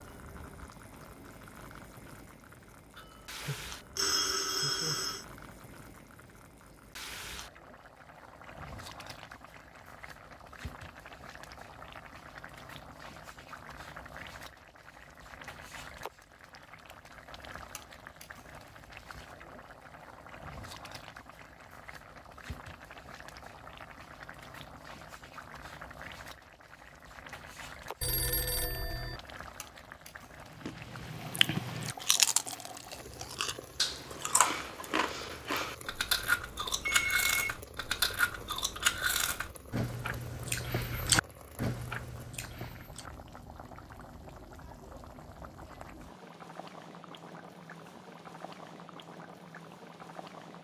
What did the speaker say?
(no speech)